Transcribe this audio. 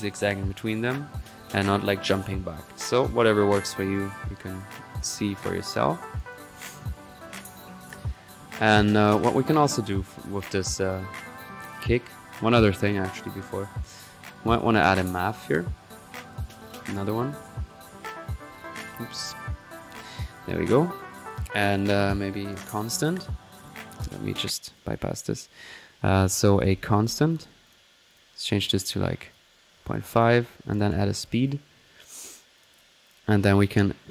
zigzagging between them and not like jumping back. So whatever works for you, you can see for yourself. And what we can also do with this kick, one other thing actually before, you might want to add a math here, another one. Oops, there we go. And maybe a constant. Let me just bypass this. So a constant, let's change this to like 0.5 and then add a speed. And then we can